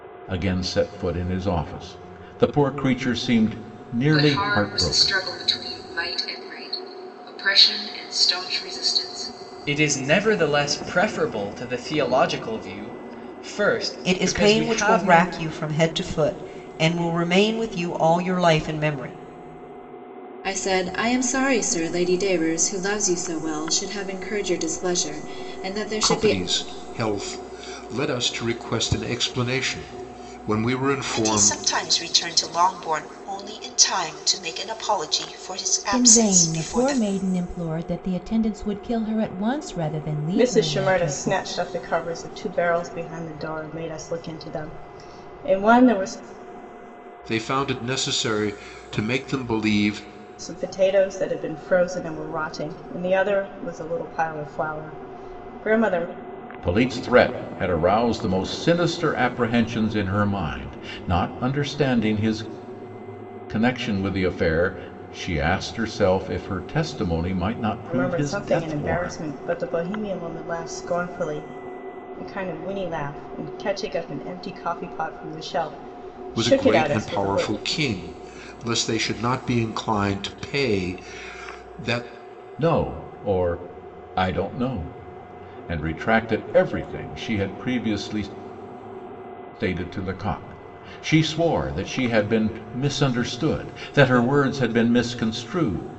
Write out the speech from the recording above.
again set foot in his office. The poor creature seemed nearly heartbroken. But hard was the struggle between might and right, oppression and staunch resistance. It is nevertheless preferable to the theological view. First, it is pain which will rack you from head to foot, and will remain with you all your life in memory. I said, I am sorry, sir, Lady Davers, who loves you so well, should have incurred your displeasure, and that there should be... Company's health led us to request an explanation. When we were informed... And he sometimes returned to Longbourn only in time to make an apology for his absence. In vain, the poor maiden implored that the attendants would kill her at once rather than leave her. Mrs. Shimerda snatched up the covers of 2 barrels behind the door and made us look into them. In one there was... They found it necessary to make them believe some potatoes that had been frozen and were rotting. In the other was a little pile of flour. Grandmother... Polite's threat had aroused the most sinister apprehensions in her mind. Not understanding his connection with the affair, she asked herself if her testimony might not prove his death warrant. Something in embarrassment, but the Bohemian woman laughed scornfully, a kind of whinny laugh, and catching up an empty coffee pot from the shelf, was a great and powerful king, lest they should not be inclined to pay that... No, or I don't know, and retracted everything she had previously stated to Lecoq. She swore that she had been misunderstood, that her words had been misconstrued.